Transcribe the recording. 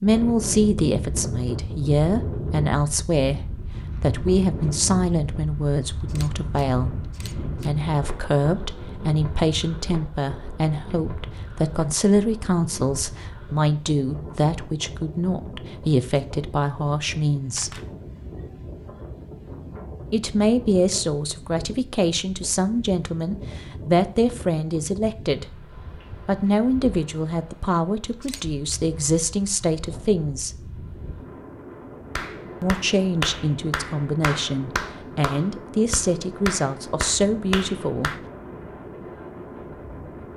Men will see the efforts made, here and elsewhere, that we have been silent when words would not avail, and have curbed an impatient temper, and hoped that conciliatory counsels might do that which could not be effected by harsh means. It may be a source of gratification to some gentlemen that their friend is elected, but no individual had the power to produce the existing state of things, or change into its combination, and the aesthetic results are so beautiful